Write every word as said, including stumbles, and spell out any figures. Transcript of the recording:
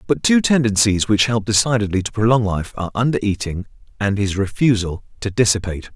But two tendencies which help decidedly to prolong life are undereating and his refusal to dissipate.